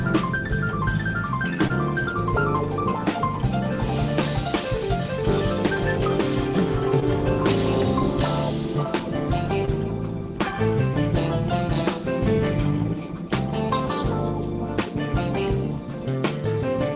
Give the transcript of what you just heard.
(no speech)